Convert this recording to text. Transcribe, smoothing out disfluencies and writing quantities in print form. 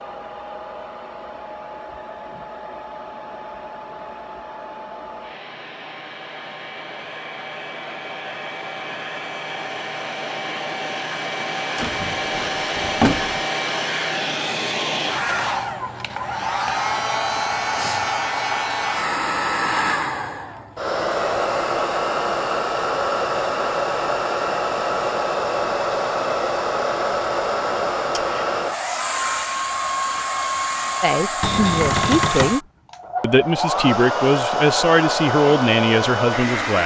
That Mrs. Tebrick was as sorry to see her old nanny as her husband was glad.